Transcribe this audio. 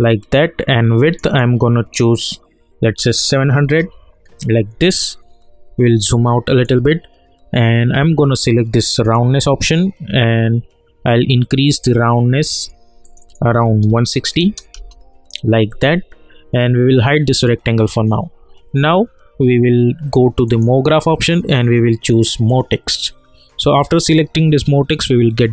like that, and width I'm gonna choose, let's say 700, like this. We'll zoom out a little bit, and I'm gonna select this roundness option, and I'll increase the roundness around 160, like that, and we will hide this rectangle for now. Now we will go to the more graph option and we will choose more text. So after selecting this more text, we will get